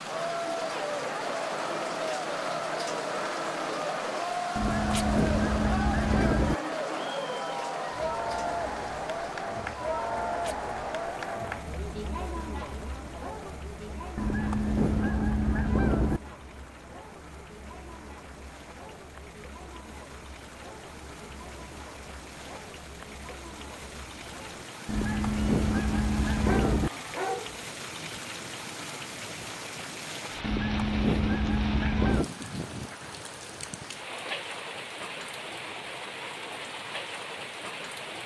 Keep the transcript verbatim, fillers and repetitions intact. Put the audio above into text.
(no speech)